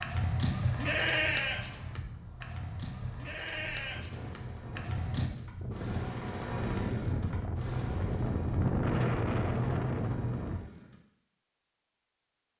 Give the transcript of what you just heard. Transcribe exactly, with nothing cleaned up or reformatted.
(no speech)